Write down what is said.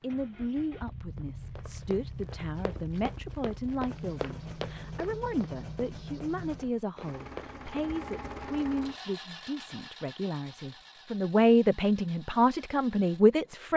In the blue upwardness stood the tower of the Metropolitan Life Building, a reminder that humanity as a whole pays its premiums with decent regularity. From the way the painting had parted company with its